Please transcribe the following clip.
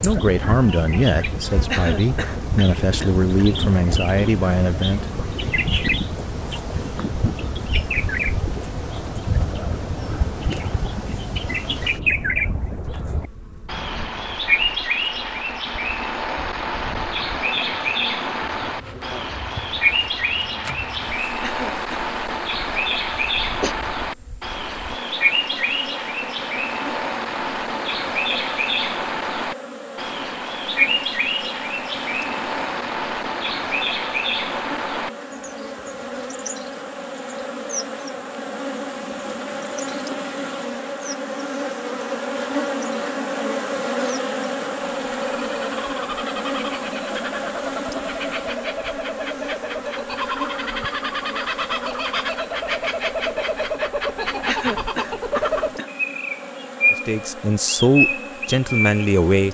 No great harm done yet, said Spivey, manifestly relieved from anxiety by an event. Takes in so gentlemanly a way